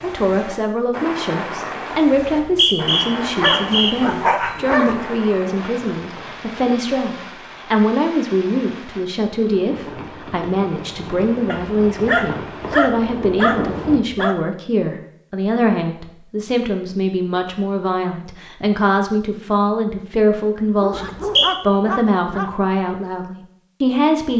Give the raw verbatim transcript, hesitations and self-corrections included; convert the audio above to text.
I tore up several of my shirts, and ripped out the seams and the sheets of my bed, during my three years' imprisonment at Fenestral, and when I was removed to the Château d'If, I managed to bring the Rabelais with me, so that I have been able to finish my work here. On the other hand, the symptoms may be much more violent, and cause me to fall into fearful convulsions, foam at the mouth, and cry out loudly. She has been